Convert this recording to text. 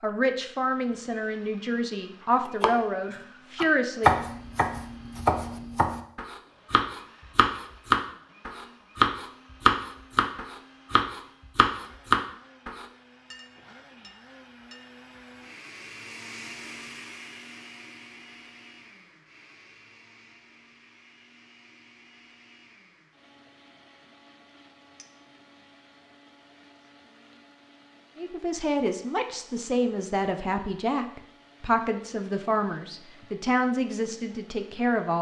a rich farming center in New Jersey, off the railroad, furiously. The shape of his head is much the same as that of Happy Jack. Pockets of the farmers. The towns existed to take care of all